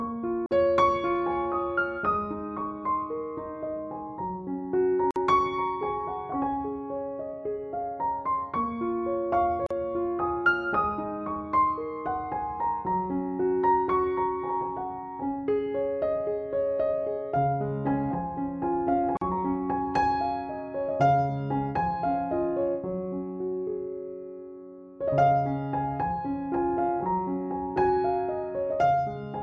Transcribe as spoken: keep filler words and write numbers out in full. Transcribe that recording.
(no speech)